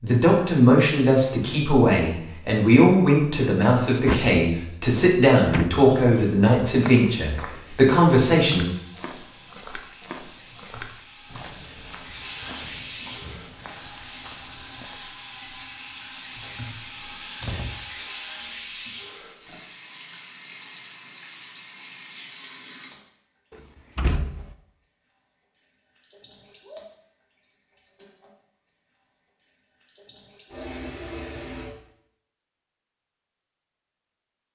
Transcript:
The doctor motioned us to keep away, and we all went to the mouth of the cave to sit down and talk over the night's adventure. The conversation